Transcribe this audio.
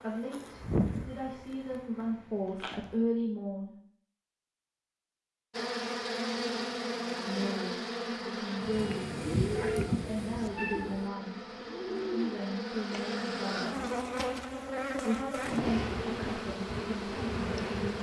At least did I see them run forth at early morn. And now we did the line, even to the main. We have to make